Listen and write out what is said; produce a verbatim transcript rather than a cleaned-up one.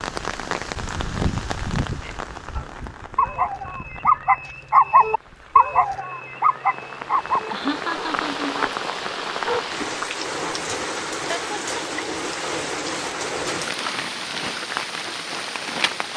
(no speech)